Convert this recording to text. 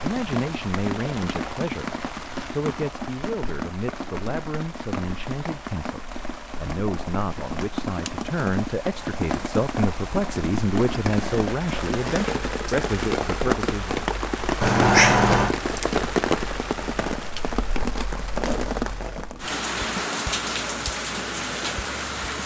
Imagination may range at pleasure, till it gets bewildered amidst the labyrinths of an enchanted castle, and knows not on which side to turn to extricate itself from the perplexities into which it has so rashly adventured, requisite for purposes